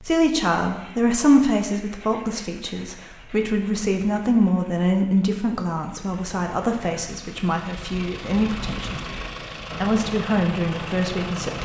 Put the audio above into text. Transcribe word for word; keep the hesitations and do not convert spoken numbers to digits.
Silly child, there are some faces with faultless features which would receive nothing more than an indifferent glance, while beside other faces which might have few, if any, potential, and was to be home during the first week in September.